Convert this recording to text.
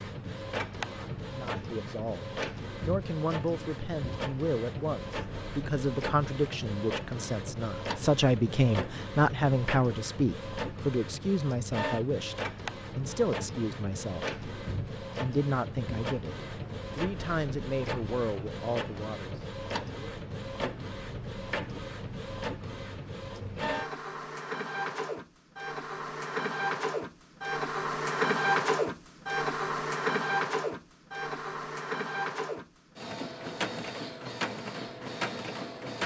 not to absolve. Nor can one both repent and will at once, because of the contradiction which consents not. Such I became, not having power to speak, for to excuse myself I wished, and still excused myself, and did not think I did it. 3 times it made her whirl with all the waters.